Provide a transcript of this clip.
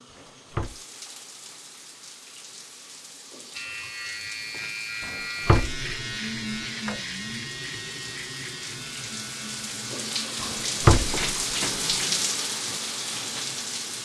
(no speech)